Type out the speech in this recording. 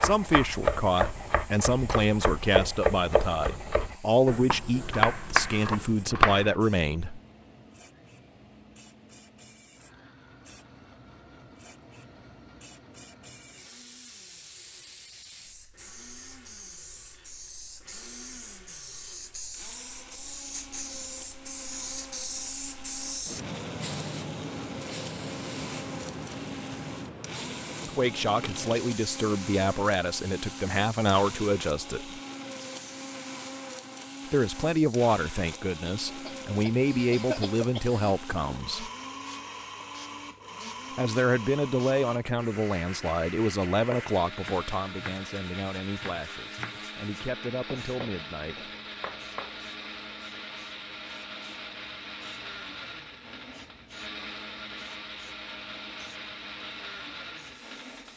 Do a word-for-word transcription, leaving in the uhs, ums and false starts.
Some fish were caught, and some clams were cast up by the tide, all of which eked out the scanty food supply that remained. Wake shock had slightly disturbed the apparatus, and it took them half an hour to adjust it. There is plenty of water, thank goodness, and we may be able to live until help comes. As there had been a delay on account of the landslide, it was eleven o'clock before Tom began sending out any flashes, and he kept it up until midnight.